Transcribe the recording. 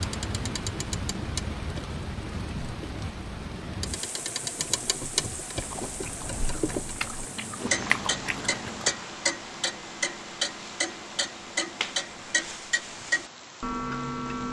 (no speech)